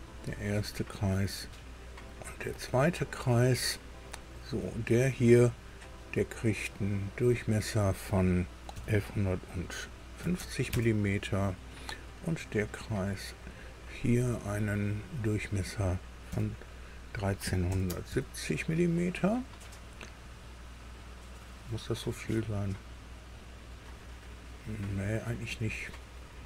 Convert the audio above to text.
Der erste Kreis und der zweite Kreis. So, der hier, der kriegt einen Durchmesser von 1150 mm und der Kreis hier einen Durchmesser von 1370 mm. Muss das so viel sein? Nee, eigentlich nicht.